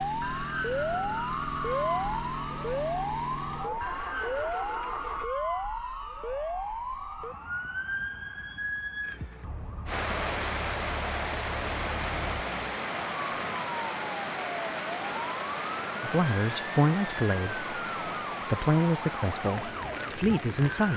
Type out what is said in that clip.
Wires for an escalade. The plan was successful. The fleet is in sight.